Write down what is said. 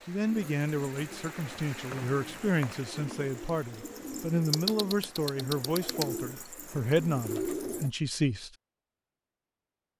She then began to relate circumstantially her experiences since they had parted, but in the middle of her story her voice faltered, her head nodded, and she ceased.